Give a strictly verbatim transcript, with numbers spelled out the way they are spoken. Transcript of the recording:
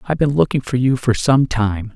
I've been looking for you for some time.